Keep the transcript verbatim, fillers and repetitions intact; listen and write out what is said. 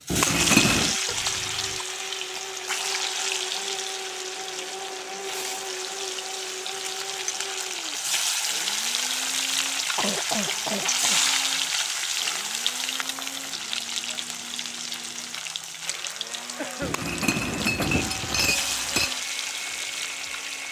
(no speech)